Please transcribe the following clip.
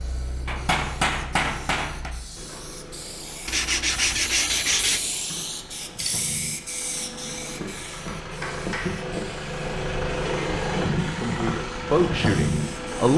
Boat shooting.